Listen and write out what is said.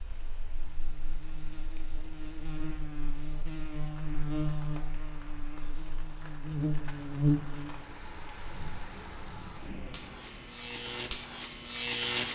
(no speech)